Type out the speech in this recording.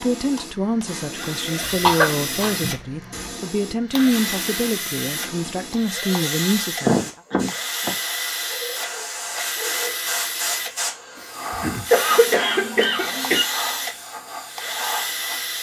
To attempt to answer such questions fully or authoritatively would be attempting the impossibility of constructing a scheme of a new society.